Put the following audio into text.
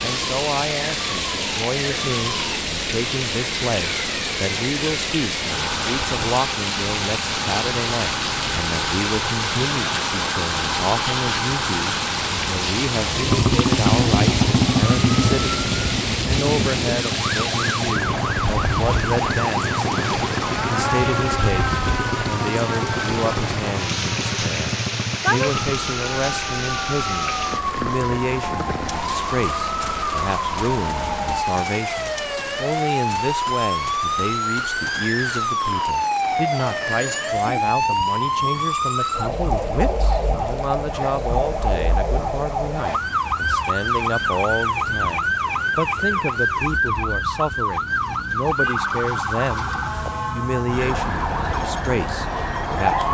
And so I ask you to join with me in taking this pledge, that we will speak in the streets of Lockley during next Saturday night, and that we will continue to feature as often as need be until we have vindicated our rights as American citizens, and overhead and full in view held blood-red banners." He stated his case, and the other threw up his hands in despair. They were facing arrest and imprisonment, humiliation, disgrace, perhaps ruin and starvation. Only in this way could they reach the ears of the people. Did not Christ drive out the money changers from the temple with whips? Hung on the job all day and a good part of the night, and standing up all the time. But think of the people who are suffering. Nobody spares them. Humiliation, disgrace, perhaps